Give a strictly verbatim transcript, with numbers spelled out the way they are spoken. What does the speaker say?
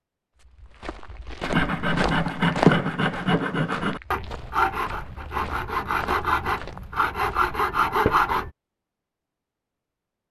(no speech)